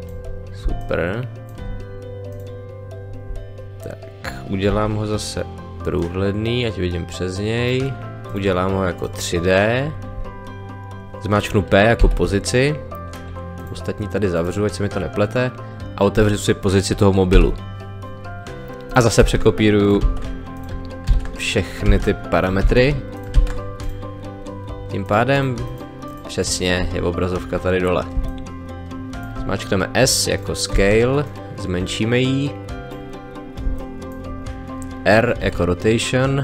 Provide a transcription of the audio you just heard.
Super. Tak, udělám ho zase průhledný, ať vidím přes něj. Udělám ho jako 3D. Zmáčknu P jako pozici. Ostatní tady zavřu, ať se mi to neplete. A otevřu si pozici toho mobilu. A zase překopíruju všechny ty parametry. Tím pádem přesně je obrazovka tady dole. Zmáčkneme S jako scale, zmenšíme ji. R jako rotation.